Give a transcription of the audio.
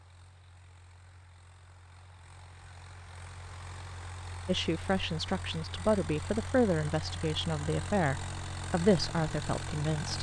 Issue fresh instructions to Butterby for the further investigation of the affair. Of this Arthur felt convinced.